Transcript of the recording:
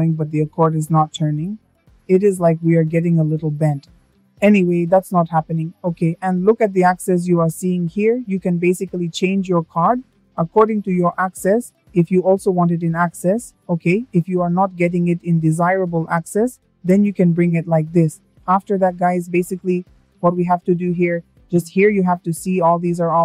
but the accord is not turning. It is like we are getting a little bent. Anyway, that's not happening. Okay, and look at the access you are seeing here. You can basically change your card according to your access. If you also want it in access, okay, if you are not getting it in desirable access, then you can bring it like this. After that, guys, basically what we have to do here, just here you have to see all these are all